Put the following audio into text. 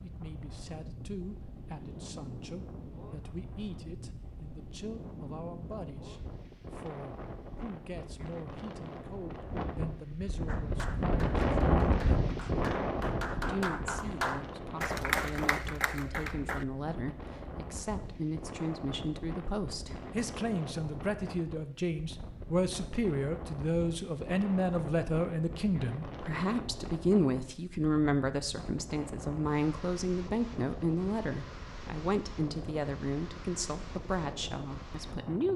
It may be said too, added Sancho, that we eat it in the chill of our bodies, for who gets more heat and cold than the miserable squires of I do not see how it is possible for the note to have been taken from the letter, except in its transmission through the post. His claims on the gratitude of James were superior to those of any man of letter in the kingdom. Perhaps, to begin with, you can remember the circumstances of my enclosing the banknote in the letter. I went into the other room to consult the Bradshaw. I put new